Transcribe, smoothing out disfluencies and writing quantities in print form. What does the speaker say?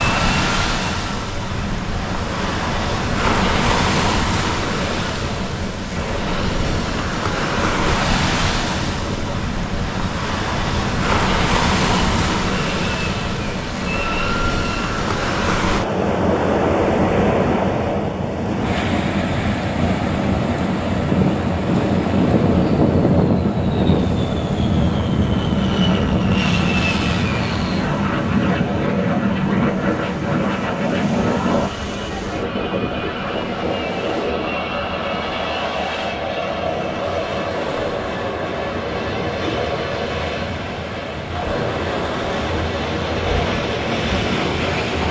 (no speech)